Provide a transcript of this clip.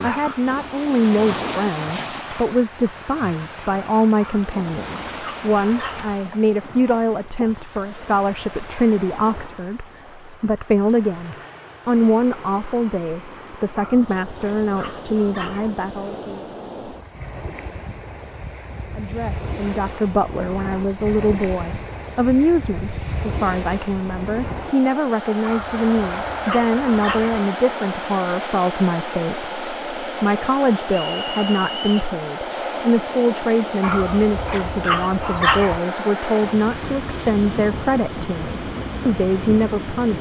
I had not only no friends, but was despised by all my companions. Once I made a futile attempt for a scholarship at Trinity, Oxford, but failed again. On one awful day, the second master announced to me that I had battled address from Dr. Butler when I was a little boy. Of amusement, as far as I can remember, he never recognized me. Then another and a different horror fell to my fate. My college bills had not been paid, and the school tradesmen who administered to the wants of the boys were told not to extend their credit to me. These days he never punished